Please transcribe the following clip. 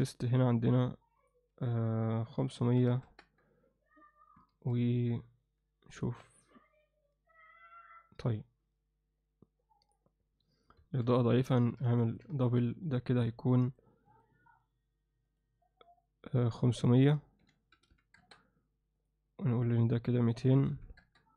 لسه هنا عندنا 500 ونشوف. طيب إضاءة ضعيفة نعمل دبل، ده كده هيكون 500 ونقول ان ده كده 200